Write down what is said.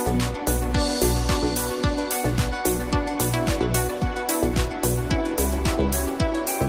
(no speech)